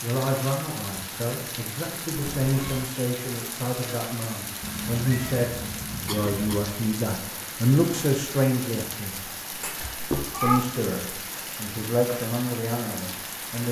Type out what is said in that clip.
Well, I'd rather I felt exactly the same sensation at sight of that man when he said, "Well, you are he that," and looked so strangely at him from his spirit, and his legs among the animals.